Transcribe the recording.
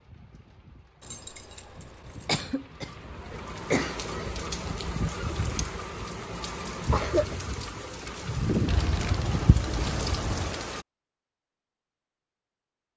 (no speech)